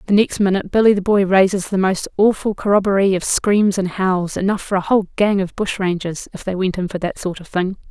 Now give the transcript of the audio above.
The next minute, Billy the Boy raises the most awful corroboree of screams and howls, enough for a whole gang of bushrangers if they went in for that sort of thing.